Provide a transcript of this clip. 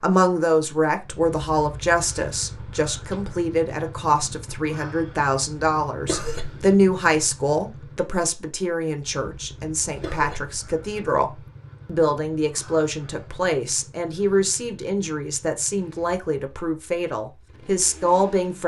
Among those wrecked were the Hall of Justice, just completed at a cost of $300,000, the new high school, the Presbyterian Church, and St. Patrick's Cathedral. Building the explosion took place, and he received injuries that seemed likely to prove fatal, his skull being